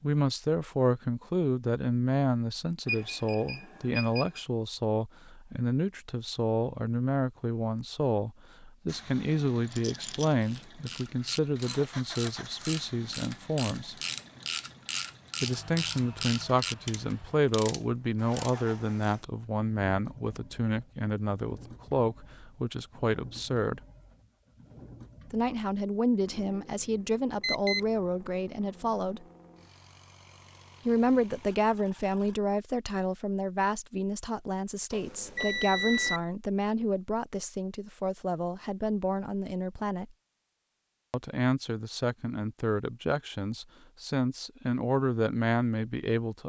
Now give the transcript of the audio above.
We must therefore conclude that in man the sensitive soul, the intellectual soul, and the nutritive soul are numerically one soul. This can easily be explained if we consider the differences of species and forms. The distinction between Socrates and Plato would be no other than that of one man with a tunic and another with a cloak, which is quite absurd. The Nighthound had winded him as he had driven up the old railroad grade and had followed. He remembered that the Gavrin family derived their title from their vast Venus Hotlands estates, that Gavrin Sarn, the man who had brought this thing to the 4th level, had been born on the inner planet. To answer the second and third objections, since, in order that man may be able to